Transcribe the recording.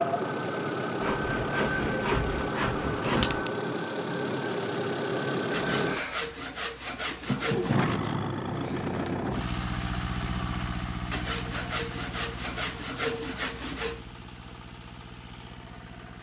(no speech)